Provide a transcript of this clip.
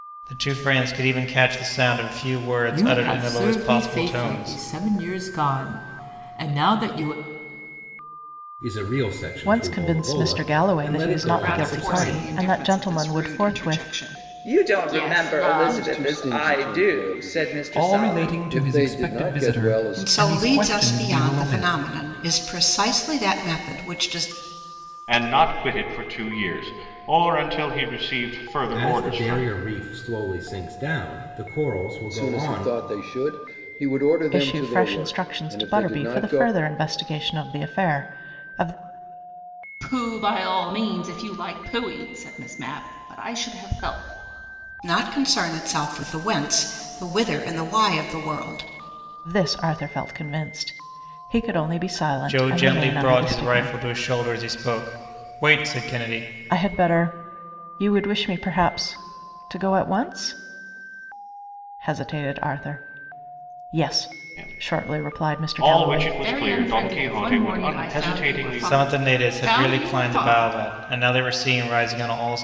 The two friends could even catch the sound of a few words uttered in the lowest possible tones. 7 years gone, and now that you is a real section. Once convinced Mr. Galloway that he was not the guilty party, and that gentleman would forthwith. You don't remember Elizabeth as I do, said Mr. All relating to his expected visitor. And so leads us beyond the phenomenon is precisely that method which does. And not quitted for 2 years, or until he received further orders. As the barrier reef slowly sinks down, the corals will go on. As soon as he thought they should, he would order them issue fresh instructions to Butterby for the further investigation of the affair. Pooh by all means if you like pooey, said Miss Mapp, but I should have felt. Not concern itself with the whence, the whither, and the why of the world. This Arthur felt convinced. He could only be silent. Joe gently brought his rifle to his shoulder as he spoke. Wait, said Kennedy. I had better. You would wish me, perhaps, to go at once? Hesitated Arthur. Yes, shortly replied Mr. Galloway. All which it was clear Don Quixote would unhesitatingly. Some of the natives had really climbed the baobab, and now they were seen rising on all